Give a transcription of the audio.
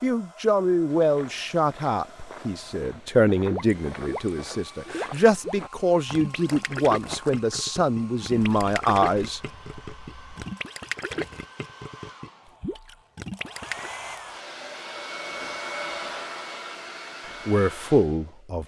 "You jolly well shut up," he said, turning indignantly to his sister, "just because you did it once when the sun was in my eyes." We're full of